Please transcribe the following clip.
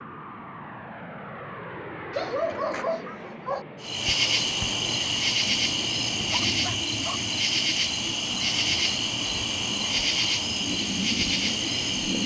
(no speech)